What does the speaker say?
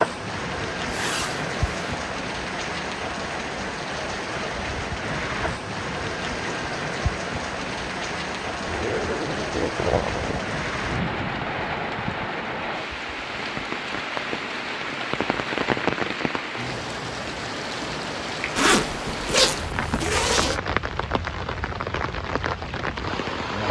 (no speech)